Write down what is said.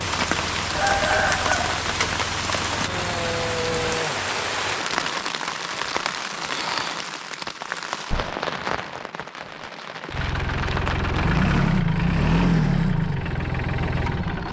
(no speech)